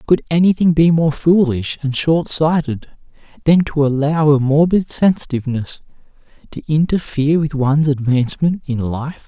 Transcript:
Could anything be more foolish and short-sighted than to allow a morbid sensitiveness to interfere with one's advancement in life?